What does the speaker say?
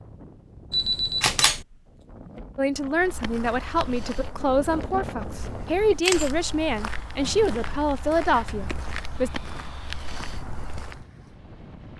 Willing to learn something that would help me to put clothes on poor folks. Harry Dean's a rich man, and she was the Pearl of Philadelphia.